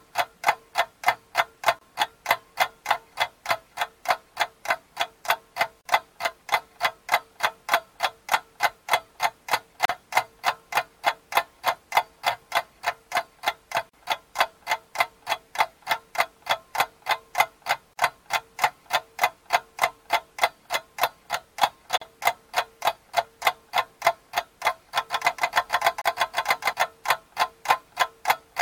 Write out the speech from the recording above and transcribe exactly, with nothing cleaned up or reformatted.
(no speech)